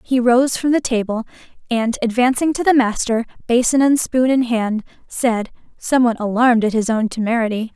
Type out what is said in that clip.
He rose from the table and, advancing to the master, basin and spoon in hand, said, somewhat alarmed at his own temerity,